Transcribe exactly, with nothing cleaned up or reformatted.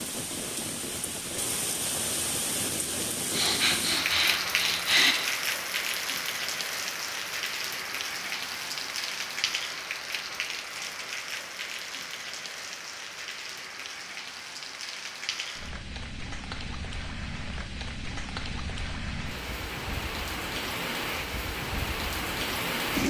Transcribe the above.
(no speech)